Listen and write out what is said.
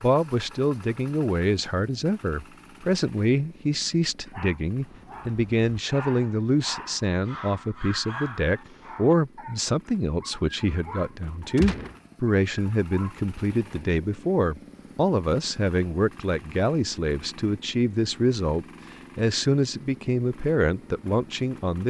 Bob was still digging away as hard as ever. Presently he ceased digging and began shoveling the loose sand off a piece of the deck, or something else which he had got down to. Preparation had been completed the day before, all of us having worked like galley slaves to achieve this result as soon as it became apparent that launching on this